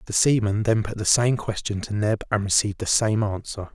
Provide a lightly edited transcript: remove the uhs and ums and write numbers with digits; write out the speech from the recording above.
The seaman then put the same question to Neb and received the same answer.